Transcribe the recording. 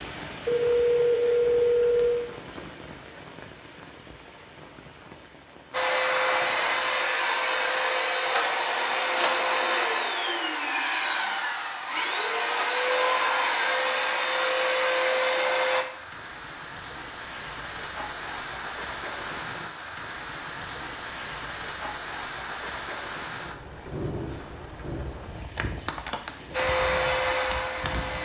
(no speech)